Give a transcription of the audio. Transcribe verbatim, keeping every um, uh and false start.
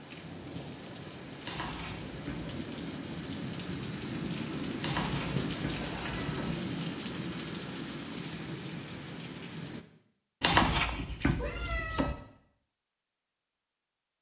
(no speech)